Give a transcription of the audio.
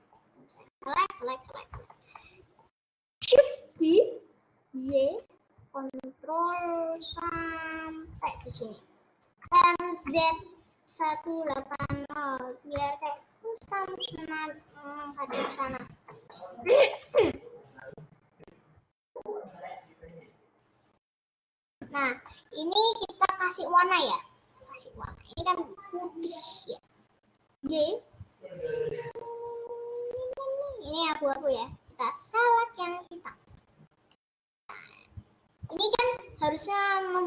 select. Shift D, Y, kontrol sampai di sini. Enter Z180 biar kayak harus menghadap sana. Nah, ini kita kasih warna ya. Ini kan putih ya. G. Ini abu-abu ya. Kita select yang hitam. Ini kan harusnya